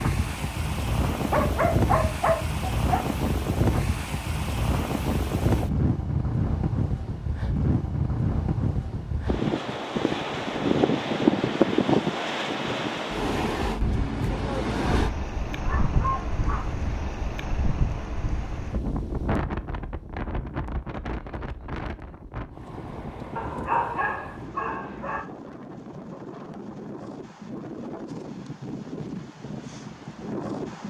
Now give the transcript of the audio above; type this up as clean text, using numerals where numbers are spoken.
(no speech)